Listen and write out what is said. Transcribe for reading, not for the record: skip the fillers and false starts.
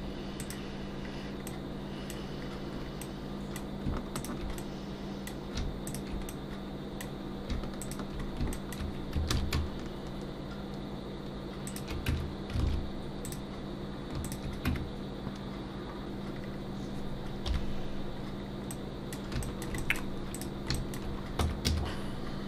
(no speech)